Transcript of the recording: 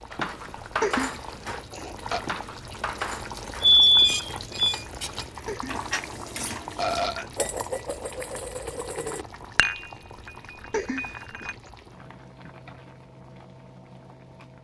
(no speech)